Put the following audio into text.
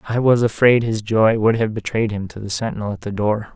I was afraid his joy would have betrayed him to the sentinel at the door.